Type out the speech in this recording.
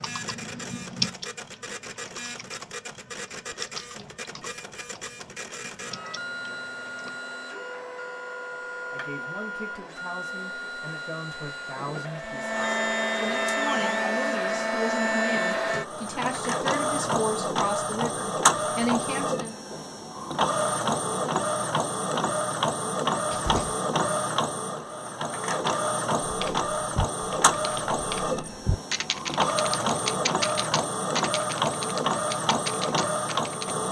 I gave one kick to the talisman, and it fell into 1,000 pieces. The next morning, Louis, who was in command, detached a third of his force across the river, and encamped them.